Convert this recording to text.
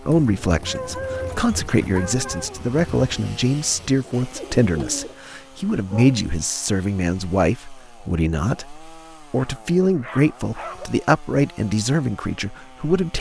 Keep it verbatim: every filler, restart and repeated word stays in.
own reflections. Consecrate your existence to the recollection of James Steerforth's tenderness. He would have made you his serving man's wife, would he not? Or to feeling grateful to the upright and deserving creature who would have